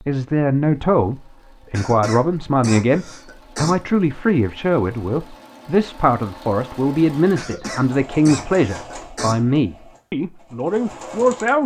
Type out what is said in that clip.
"Is there no toll?" inquired Robin, smiling again. "Am I truly free of Sherwood, Will?" "This part of the forest will be administered under the King's pleasure by me." "Lord yourself?"